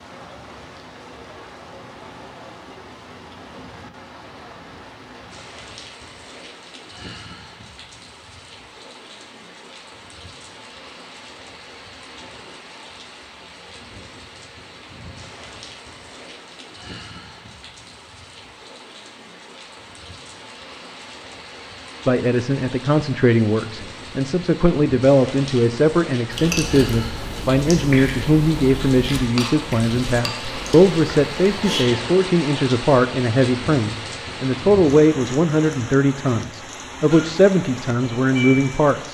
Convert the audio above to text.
by Edison at the concentrating works, and subsequently developed into a separate and extensive business by an engineer to whom he gave permission to use his plans and tasks. Both were set face-to-face 14 inches apart in a heavy frame, and the total weight was 130 tons, of which 70 tons were in moving parts.